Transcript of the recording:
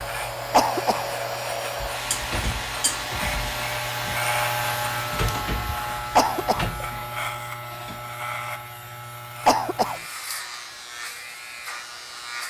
(no speech)